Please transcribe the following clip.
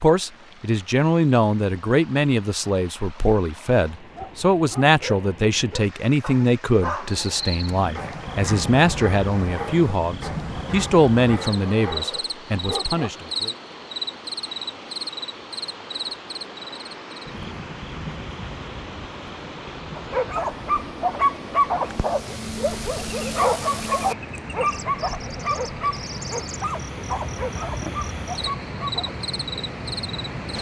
Of course, it is generally known that a great many of the slaves were poorly fed, so it was natural that they should take anything they could to sustain life. As his master had only a few hogs, he stole many from the neighbors and was punished.